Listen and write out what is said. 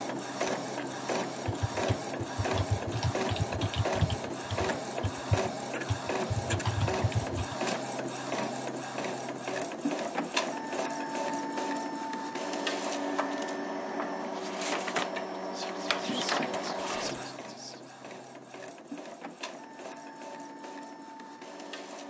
(no speech)